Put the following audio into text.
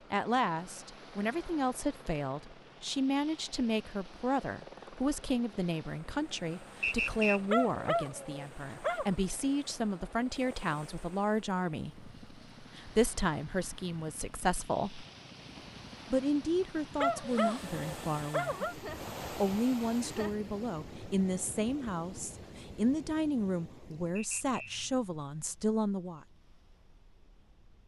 At last, when everything else had failed, she managed to make her brother, who was king of the neighboring country, declare war against the emperor and besiege some of the frontier towns with a large army. This time her scheme was successful. But indeed her thoughts were not very far away. Only one story below, in this same house, in the dining room where sat Chauvelin still on the watch.